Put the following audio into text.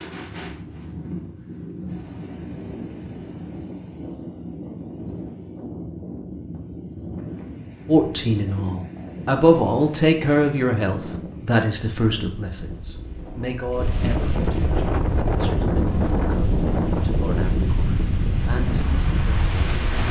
14 in all. Above all, take care of your health. That is the first of blessings. May God ever protect you. This was Lord Abercorn and Mr.